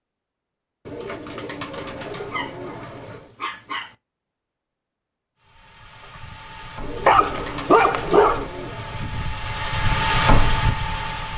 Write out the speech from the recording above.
(no speech)